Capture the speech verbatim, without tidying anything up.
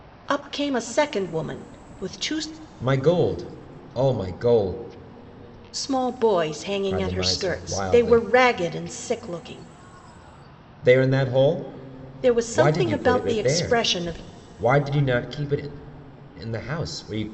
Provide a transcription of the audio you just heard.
Up came a second woman with two... My gold! Oh, my gold! Small boys hanging at her skirts. They were ragged and sick-looking. There in that hole? There was something about the expression of... Why did you not keep it in the house where you